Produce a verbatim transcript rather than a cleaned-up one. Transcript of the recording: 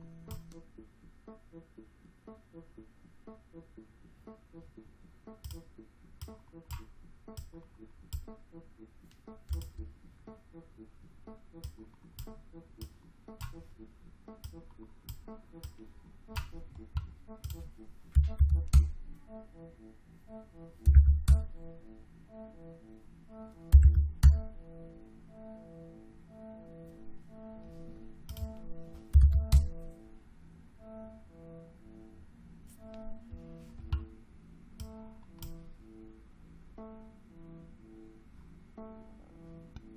(no speech)